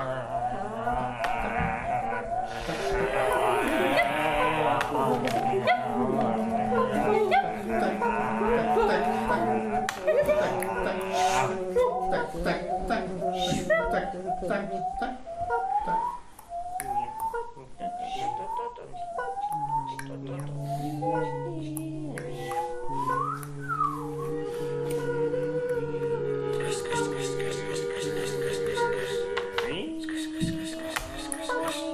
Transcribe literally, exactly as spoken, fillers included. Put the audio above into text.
(no speech)